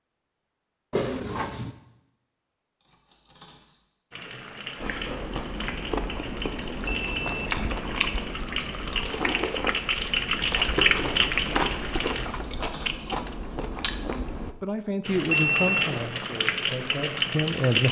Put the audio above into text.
But I fancy it would be some kind of that him and